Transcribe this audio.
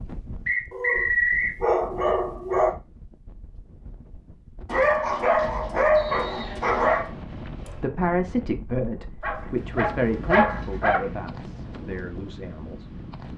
The parasitic bird, which was very plentiful thereabouts. They're loose animals.